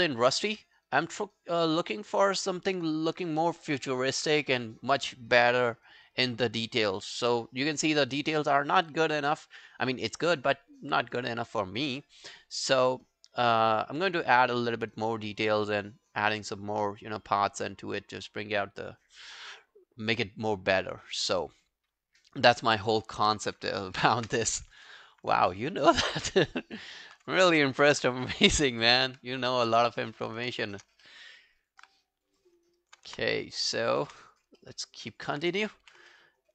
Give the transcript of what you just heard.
in Rusty. I'm looking for something looking more futuristic and much better in the details. So you can see the details are not good enough. I mean, it's good, but not good enough for me. So I'm going to add a little bit more details and adding some more, parts into it, just bring out make it more better. So that's my whole concept about this. Wow, you know that. Really impressed. Amazing, man. You know a lot of information. Okay, so let's keep continue.